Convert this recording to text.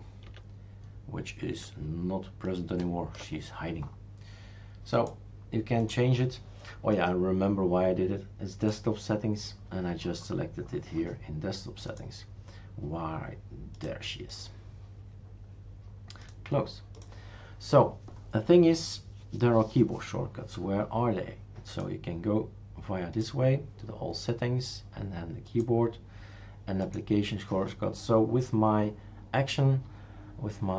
which is not present anymore. She's hiding. So you can change it. Oh yeah, I remember why I did it. It's desktop settings, and I just selected it here in desktop settings. Why, there she is. Close. So the thing is, there are keyboard shortcuts. Where are they? So you can go via this way to the all settings, and then the keyboard and application shortcuts. So with my action, with my